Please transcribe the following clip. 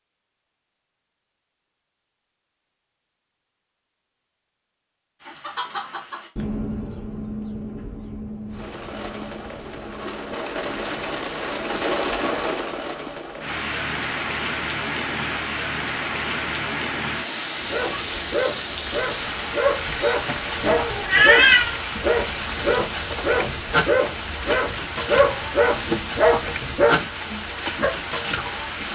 (no speech)